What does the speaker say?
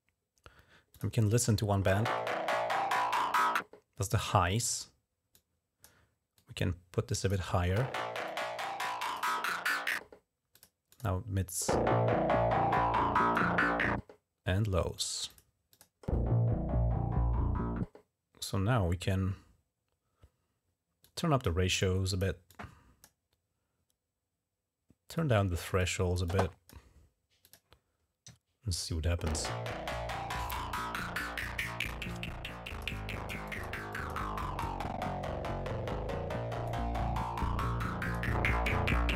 And we can listen to one band. That's the highs. We can put this a bit higher. Now mids and lows. So now we can turn up the ratios a bit, turn down the thresholds a bit, and see what happens.